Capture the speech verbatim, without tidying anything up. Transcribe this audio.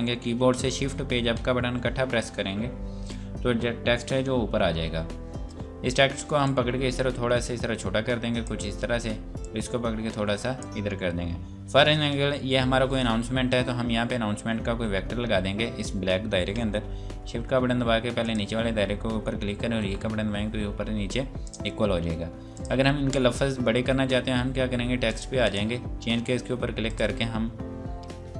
Keyboard से shift page up का button इकट्ठा प्रेस करेंगे तो टेक्स्ट है जो ऊपर आ जाएगा। इस टेक्स्ट को हम पकड़ के इस तरह थोड़ा सा इस तरह छोटा कर देंगे, कुछ इस तरह से। इसको पकड़ के थोड़ा सा इधर कर देंगे। फॉर एग्जाम्पल ये हमारा कोई अनाउंसमेंट है तो हम यहाँ पे अनाउंसमेंट का कोई वेक्टर लगा देंगे इस ब्लैक दायरे के अंदर। शिफ्ट का बटन दबा के पहले नीचे वाले दायरे को ऊपर क्लिक करें और ये का बटन दबाएंगे तो ये ऊपर नीचे इक्वल हो जाएगा। अगर हम इनके लफ्ज़ बड़े करना चाहते हैं हम क्या करेंगे, टेक्स्ट पे आ जाएंगे, चेंज केस के ऊपर क्लिक करके हम